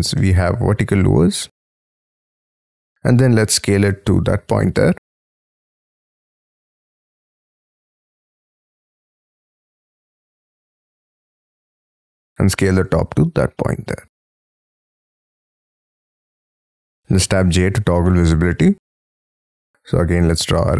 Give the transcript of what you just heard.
So we have vertical lowers. And then let's scale it to that point there. And scale the top to that point there. Let's tap J to toggle visibility. So again, let's draw our